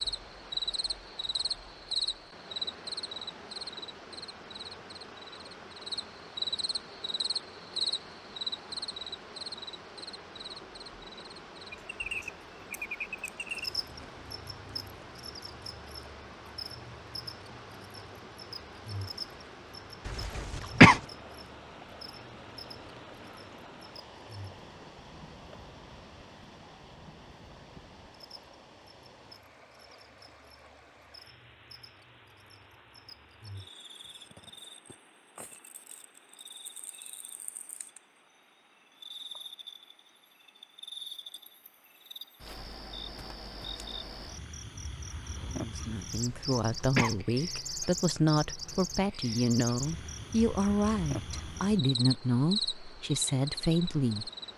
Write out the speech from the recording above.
Sleeping throughout the whole week. That was not for Patty, you know. You are right. I did not know, she said faintly.